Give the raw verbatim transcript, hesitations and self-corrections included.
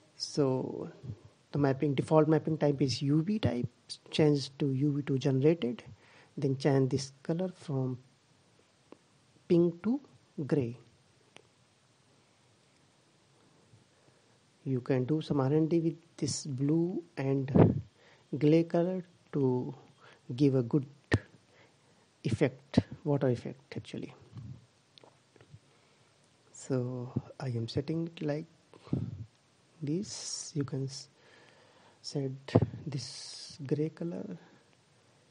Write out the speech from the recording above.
So the mapping default mapping type is U V type. Change to U V to generated. Then change this color from pink to gray. You can do some R and D with this blue and gray color to give a good effect, water effect actually. So I am setting it like this. You can set this gray color